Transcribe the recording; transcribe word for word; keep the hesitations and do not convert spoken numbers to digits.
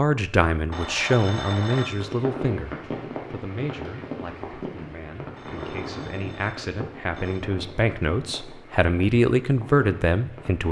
large diamond which shone on the Major's little finger, for the Major, like a prudent man, in case of any accident happening to his banknotes, had immediately converted them into